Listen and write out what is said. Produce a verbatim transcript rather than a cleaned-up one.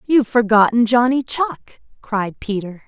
You've forgotten Johnny Chuck, cried Peter.